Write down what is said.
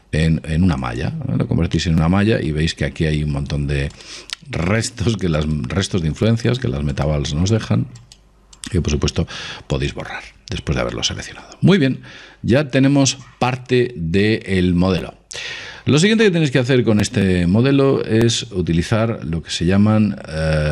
en una malla. Lo convertís en una malla y veis que aquí hay un montón de restos de influencias que las metavals nos dejan, que por supuesto podéis borrar después de haberlo seleccionado. Muy bien, ya tenemos parte del modelo. Lo siguiente que tenéis que hacer con este modelo es utilizar lo que se llaman